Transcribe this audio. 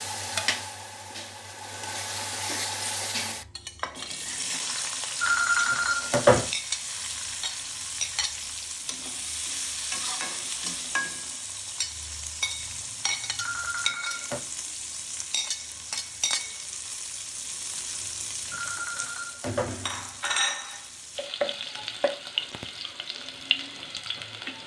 (no speech)